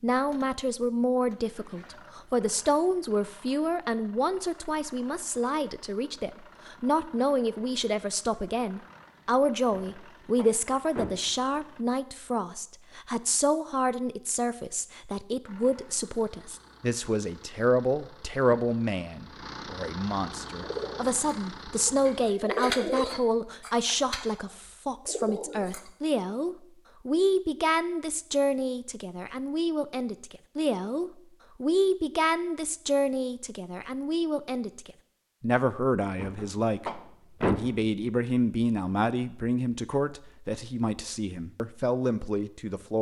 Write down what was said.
Now matters were more difficult, for the stones were fewer, and once or twice we must slide to reach them, not knowing if we should ever stop again. Our joy, we discovered that the sharp night frost had so hardened its surface that it would support us. This was a terrible, terrible man, or a monster. Of a sudden, the snow gave, and out of that hole I shot like a fox from its earth. Leo, we began this journey together, and we will end it together. Leo, we began this journey together, and we will end it together. Never heard I of his like. And he bade Ibrahim bin al-Mahdi bring him to court, that he might see him. Fell limply to the floor.